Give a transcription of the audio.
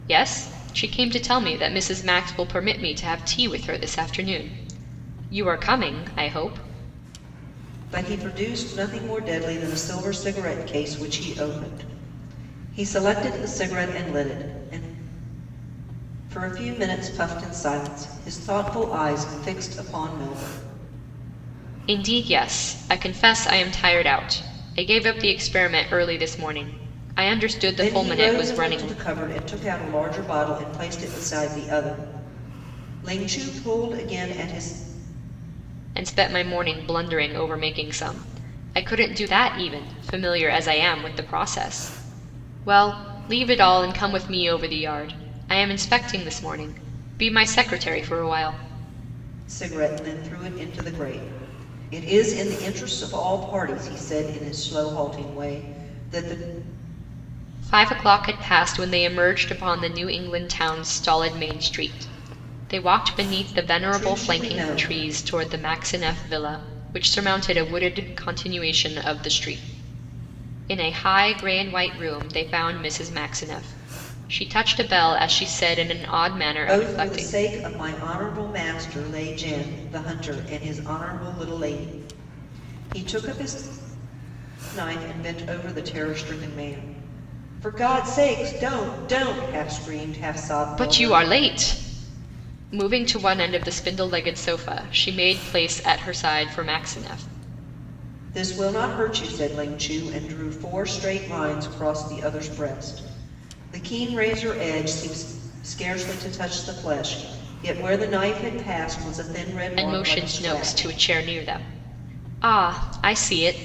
Yes? She came to tell me that Mrs. Max will permit me to have tea with her this afternoon. You are coming, I hope." But he produced nothing more deadly than a silver cigarette case, which he opened. He selected a cigarette and lit it, and for a few minutes puffed in silence, his thoughtful eyes fixed upon Milburn. "Indeed, yes. I confess I am tired out. I gave up the experiment early this morning. I understood the fulminate was running." Then he rose and went to the cupboard and took out a larger bottle and placed it beside the other. Ling Chu pulled again at his... "And spent my morning blundering over making some. I couldn't do that even, familiar as I am with the process. Well, leave it all and come with me over the yard. I am inspecting this morning. Be my secretary for a while." Cigarette and then threw it into the grate. "It is in the interests of all parties," he said in his slow, halting way, "that the..." 5 o'clock had passed when they emerged upon the New England town's stolid main street. They walked beneath the venerable flanking trees toward the Maxineff villa, which surmounted a wooded continuation of the street. In a high gray and white room they found Mrs. Maxineff. She touched a bell as she said in an odd manner of reflecting, "Both for the sake of my honorable master, Lei Jen, the hunter, and his honorable little lady." He took up his knife and bent over the terror-stricken man. "For God's sakes, don't!" half-screamed, half-sobbed. "But you are late!" Moving to one end of the spindle-legged sofa, she made place at her side for Maxineff. "This will not hurt you," said Ling Chu, and drew 4 straight lines across the other's breast. The keen razor edge seemed scarcely to touch the flesh, yet where the knife had passed was a thin red mark, and motioned Noakes to a chair near them. "Ah, I see it,"